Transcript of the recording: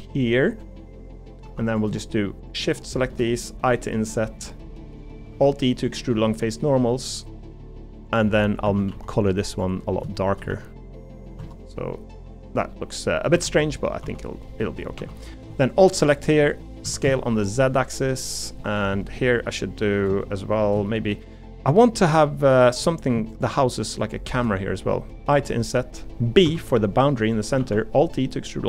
here. And then we'll just do Shift, select these, I to inset, Alt E to extrude long face normals. And then I'll color this one a lot darker. So that looks a bit strange, but I think it'll be okay. Then Alt select here, scale on the Z axis, and here I should do as well, maybe I want to have something that houses like a camera here as well. I to inset, B for the boundary in the center, Alt E to extrude